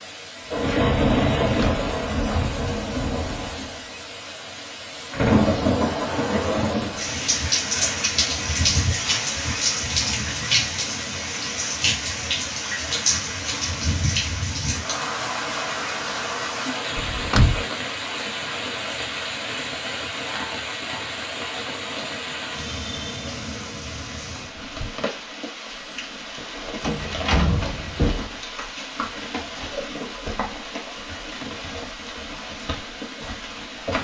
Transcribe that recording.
(no speech)